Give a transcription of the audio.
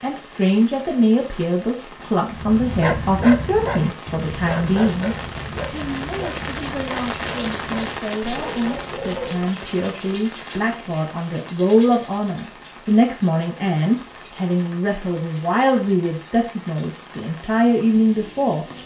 and strange as it may appear, those clumps on the head often cured me for the time being. Said Anne cheerfully. Blackboard on the roll of honor. The next morning Anne, having wrestled wildly with decimals the entire evening before,